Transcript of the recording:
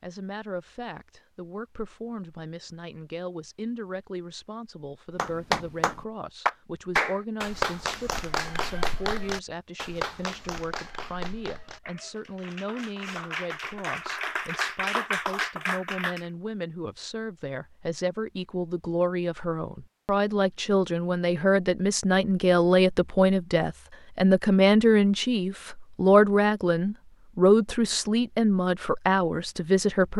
As a matter of fact, the work performed by Miss Nightingale was indirectly responsible for the birth of the Red Cross, which was organized in Switzerland some 4 years after she had finished her work at Crimea, and certainly no name in the Red Cross, in spite of the host of noble men and women who have served there, has ever equaled the glory of her own. Cried like children when they heard that Miss Nightingale lay at the point of death, and the Commander-in-Chief, Lord Raglan, rode through sleet and mud for hours to visit her